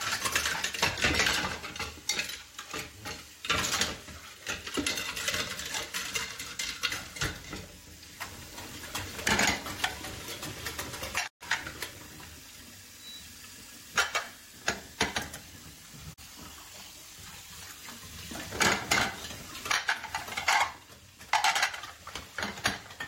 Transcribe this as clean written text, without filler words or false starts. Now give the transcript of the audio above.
(no speech)